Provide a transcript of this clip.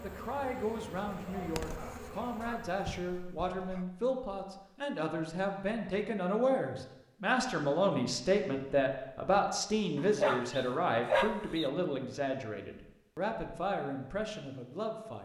The cry goes round New York. Comrades Asher, Waterman, Philpotts, and others have been taken unawares. Master Maloney's statement that about Steen visitors had arrived proved to be a little exaggerated. Rapid-fire impression of a glove fight